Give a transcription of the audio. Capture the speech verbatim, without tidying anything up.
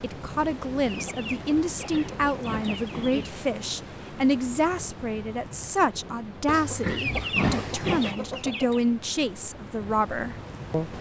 It caught a glimpse of the indistinct outline of a great fish, and, exasperated at such audacity, determined to go in chase of the robber.